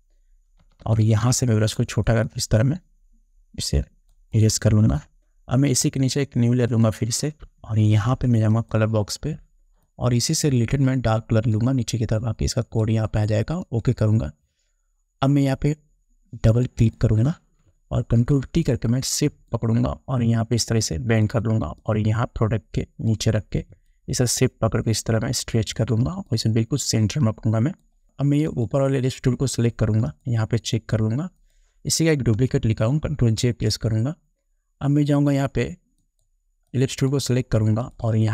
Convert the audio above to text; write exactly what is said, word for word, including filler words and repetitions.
और यहाँ से मैं ब्रश को छोटा कर इस तरह में इसे इरेज कर लूँगा। अब मैं इसी के नीचे एक न्यू लेयर लूँगा फिर से, और यहाँ पे मैं जाऊँगा कलर बॉक्स पे और इसी से रिलेटेड मैं डार्क कलर लूँगा नीचे की तरफ आके, इसका कोड यहाँ पे आ जाएगा। ओके करूँगा। अब मैं यहाँ पे डबल क्लिक करूँगा और कंट्रोल टी करके मैं शिफ्ट पकड़ूंगा और यहाँ पे इस तरह से बेंड कर लूँगा और यहाँ प्रोडक्ट के नीचे रख के इसे शिफ्ट पकड़ के इस तरह मैं स्ट्रेच कर लूँगा और इसे बिल्कुल सेंटर में रखूँगा मैं। अब मैं ये ऊपर वाले इरेज टूल को सिलेक्ट करूँगा, यहाँ पे चेक कर लूँगा, इसी का एक डुप्लीकेट लिखा हूँ, कंट्रोल जे प्रेस करूँगा। अब मैं जाऊँगा यहाँ पे इरेज टूल को सिलेक्ट करूँगा और यहाँ